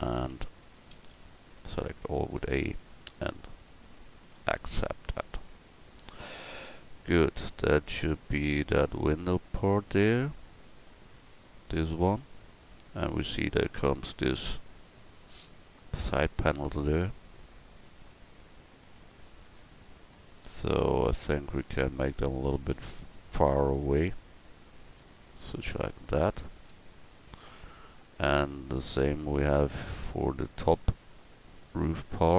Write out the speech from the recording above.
and select all with A and accept that. Good, that should be that window part there, this one, and we see there comes this side panel there. So I think we can make them a little bit far away, such like that. And the same we have for the top roof part.